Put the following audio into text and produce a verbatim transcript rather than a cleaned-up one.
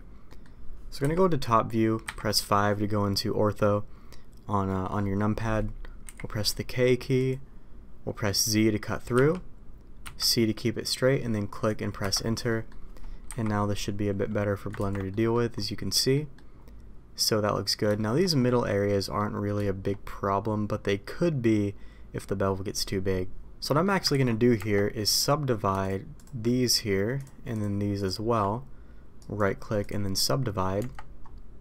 So we're going to go to top view, press five to go into ortho on, uh, on your numpad. We'll press the K key, we'll press Z to cut through, C to keep it straight, and then click and press enter. And now this should be a bit better for Blender to deal with, as you can see. So that looks good. Now these middle areas aren't really a big problem, but they could be if the bevel gets too big. So what I'm actually going to do here is subdivide these here and then these as well. Right click and then subdivide.